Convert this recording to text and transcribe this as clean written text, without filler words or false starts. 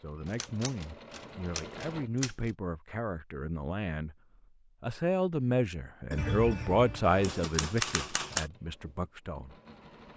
So the next morning nearly every newspaper of character in the land assailed the measure and hurled broadsides of invective at Mr. Buckstone.